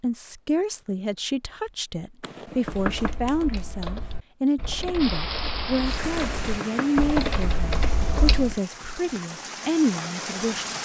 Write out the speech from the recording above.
and scarcely had she touched it before she found herself in a chamber where a bed stood ready made for her, which was as pretty as anyone could wish